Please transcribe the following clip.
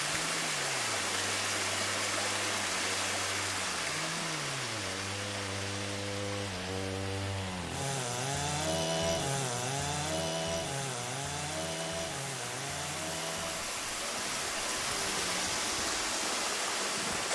(no speech)